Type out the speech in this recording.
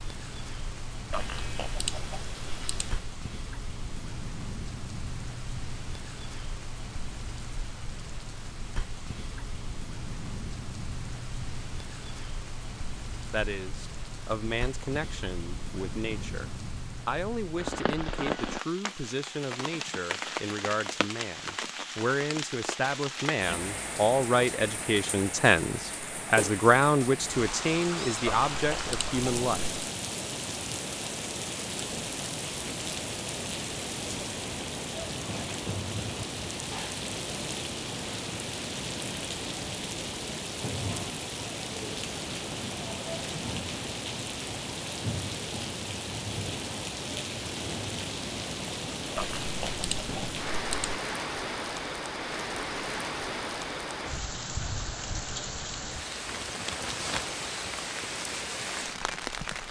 That is, of man's connection with nature. I only wish to indicate the true position of nature in regard to man, wherein to establish man all right education tends, as the ground which to attain is the object of human life.